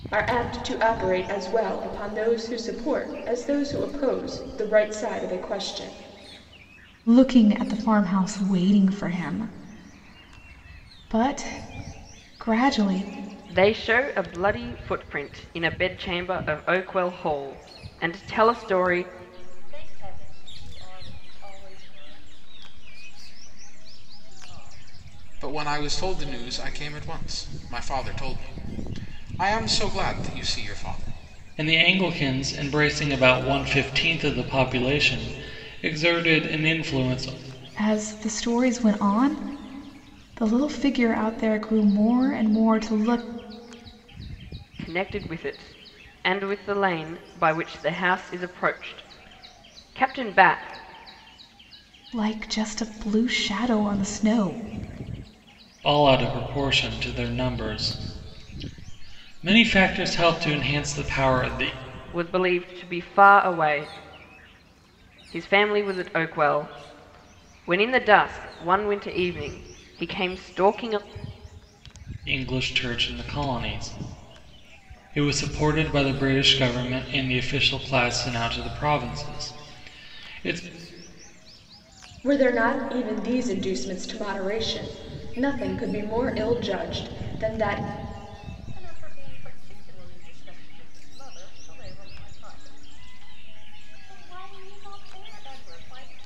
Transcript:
are apt to operate as well upon those who support as those who oppose the right side of a question. Looking at the farmhouse waiting for him. But gradually they show a bloody footprint in a bedchamber of Oakwell Hall, and tell a story. But when I was told the news, I came at once. My father told me. I am so glad that you see your father. And the Anglicans, embracing about 1/15 of the population, exerted an influence. As the stories went on, the little figure out there grew more and more to look connected with it, and with the lane by which the house is approached. Captain Bat, like just a blue shadow on the snow. All out of proportion to their numbers. Many factors helped to enhance the power of the was believed to be far away. His family was at Oakwell, when in the dusk, one winter evening, he came stalking up the English church in the colonies. It was supported by the British government and the official class sent out to the provinces. Were there not even these inducements to moderation, nothing could be more ill-judged than that